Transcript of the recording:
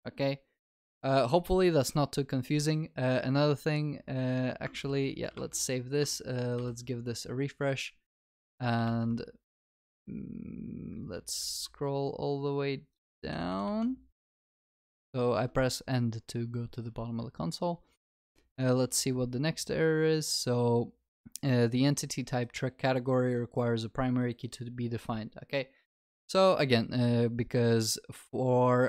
Okay. Hopefully that's not too confusing. Another thing, actually, yeah, let's save this. Let's give this a refresh, and let's scroll all the way down. So I press End to go to the bottom of the console. Let's see what the next error is. So the entity type track category requires a primary key to be defined. Okay. So again, because for